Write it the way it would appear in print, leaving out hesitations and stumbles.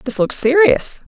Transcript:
This looks serious.